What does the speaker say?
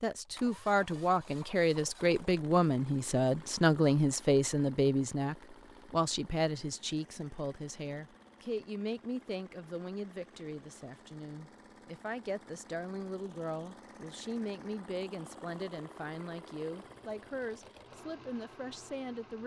"That's too far to walk and carry this great big woman," he said, snuggling his face in the baby's neck, while she patted his cheeks and pulled his hair. "Kate, you make me think of the Winged Victory this afternoon. If I get this darling little girl, will she make me big and splendid and fine like you? Like hers, slip in the fresh sand at the